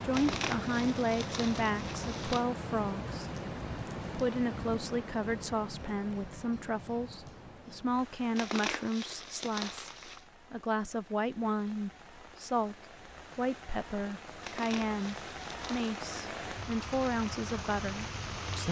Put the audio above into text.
Joint the hind legs and backs of 12 frogs. Put in a closely covered saucepan with some truffles, a small can of mushrooms sliced, a glass of white wine, salt, white pepper, cayenne, mace, and 4 ounces of butter.